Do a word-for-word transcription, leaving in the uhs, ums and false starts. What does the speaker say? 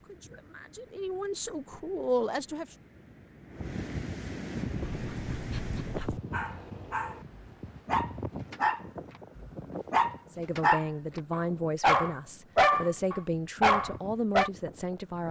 Could you imagine anyone so cruel as to have... For the sake of obeying the divine voice within us, for the sake of being true to all the motives that sanctify our